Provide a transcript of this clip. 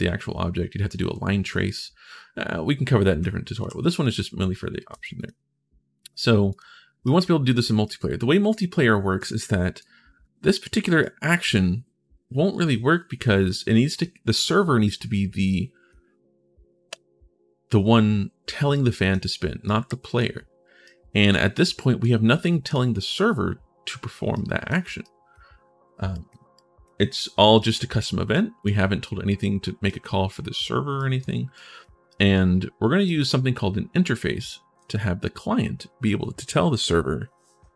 the actual object, you'd have to do a line trace. We can cover that in a different tutorial. This one is just mainly for the option there. So we want to be able to do this in multiplayer. The way multiplayer works is that this particular action won't really work because it needs to, the server needs to be the one telling the fan to spin, not the player. And at this point, we have nothing telling the server to perform that action. It's all just a custom event. We haven't told anything to make a call for the server or anything. And we're going to use something called an interface to have the client be able to tell the server